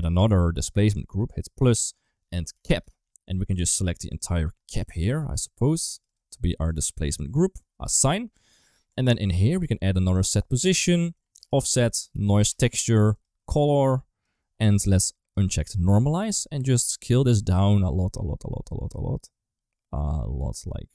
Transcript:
another displacement group, hit plus and cap. And we can just select the entire cap here, I suppose, to be our displacement group, assign. And then in here, we can add another set position, offset, noise texture, color, and let's uncheck normalize and just scale this down a lot, like